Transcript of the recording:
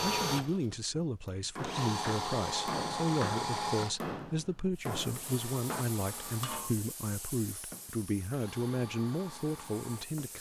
I should be willing to sell the place for any fair price, so long, of course, as the purchaser was one I liked and whom I approved. It would be hard to imagine more thoughtful and tender